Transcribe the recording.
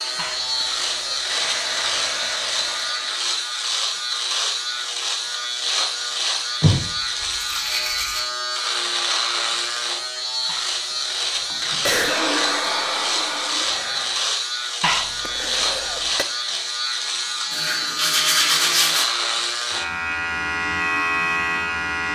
(no speech)